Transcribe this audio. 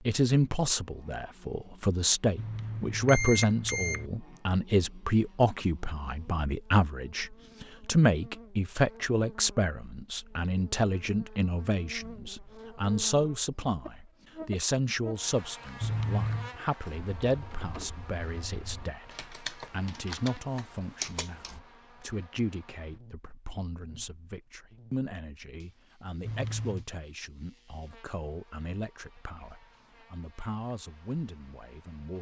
It is impossible, therefore, for the state, which represents all and is preoccupied by the average, to make effectual experiments and intelligent innovations, and so supply the essential substance of life. Happily, the dead past buries its dead, and it is not our function now to adjudicate the preponderance of victory, human energy, and the exploitation of coal and electric power, and the powers of wind and wave and water